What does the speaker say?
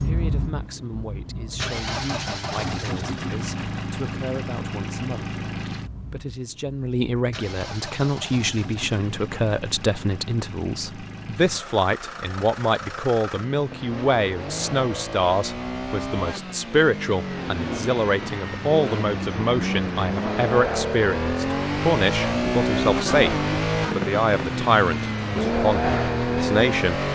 period of maximum weight is shown usually by caretakers to occur about once a month, but it is generally irregular and cannot usually be shown to occur at definite intervals. This flight, in what might be called a Milky Way of snow stars, was the most spiritual and exhilarating of all the modes of motion I have ever experienced. Cornish thought himself safe, but the eye of the tyrant was upon him. His nation